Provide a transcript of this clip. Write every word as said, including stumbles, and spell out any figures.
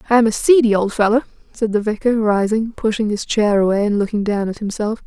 "I'm a seedy old fellow," said the vicar, rising, pushing his chair away and looking down at himself.